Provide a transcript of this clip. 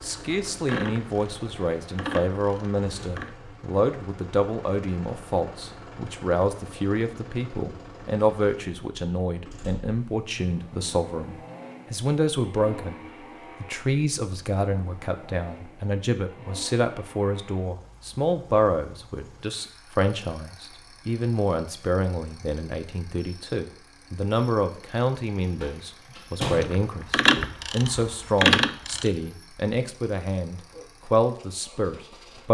Scarcely any voice was raised in favour of a minister, loaded with the double odium of faults, which roused the fury of the people, and of virtues which annoyed and importuned the sovereign. His windows were broken, the trees of his garden were cut down, and a gibbet was set up before his door. Small boroughs were disfranchised, even more unsparingly than in 1832. The number of county members was greatly increased. In so strong, steady, and expert a hand quelled the spirit